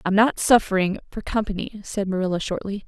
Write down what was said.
I'm not suffering for company, said Marilla shortly.